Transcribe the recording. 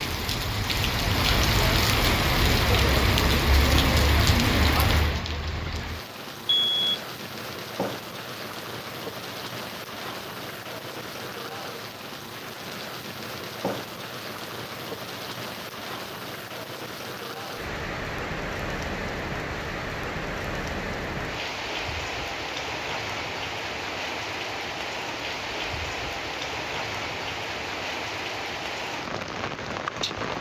(no speech)